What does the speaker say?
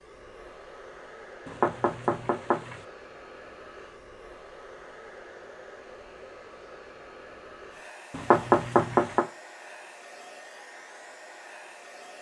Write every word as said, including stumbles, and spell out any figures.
(no speech)